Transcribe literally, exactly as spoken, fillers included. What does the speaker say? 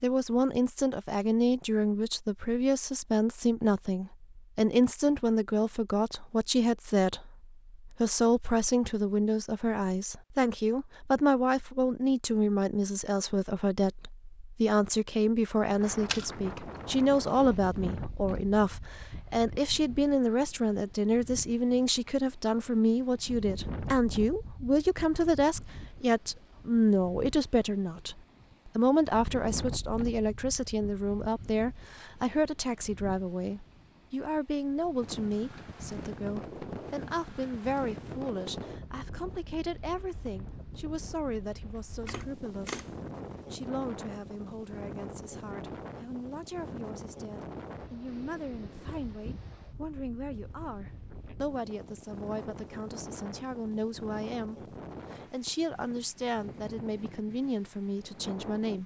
There was one instant of agony during which the previous suspense seemed nothing, an instant when the girl forgot what she had said, her soul pressing to the windows of her eyes. "Thank you, but my wife won't need to remind Missus Ellsworth of her debt." The answer came before Annesley could speak. "She knows all about me or enough and if she'd been in the restaurant at dinner this evening she could have done for me what you did. And you? Will you come to the desk? Yet no, it is better not. A moment after I switched on the electricity in the room up there, I heard a taxi drive away." "You are being noble to me," said the girl. "And I've been very foolish. I've complicated everything." She was sorry that he was so scrupulous. She longed to have him hold her against his heart. "A lodger of yours is dead, and your mother in a fine way, wondering where you are." "Nobody at the Savoy but the Countess de Santiago knows who I am, and she'll understand that it may be convenient for me to change my name."